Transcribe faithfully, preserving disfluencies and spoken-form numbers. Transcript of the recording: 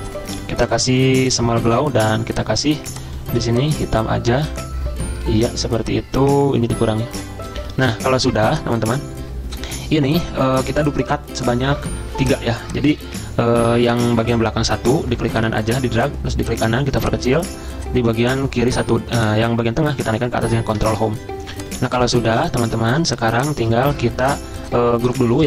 Kita kasih small glow dan kita kasih di sini hitam aja. Iya, seperti itu. Ini dikurangi. Nah, kalau sudah, teman-teman, ini uh, kita duplikat sebanyak tiga ya. Jadi uh, yang bagian belakang satu di klik kanan aja, di drag, terus di klik kanan kita perkecil. Di bagian kiri satu, uh, yang bagian tengah kita naikkan ke atas dengan Control Home. Nah, kalau sudah, teman-teman, sekarang tinggal kita uh, grup dulu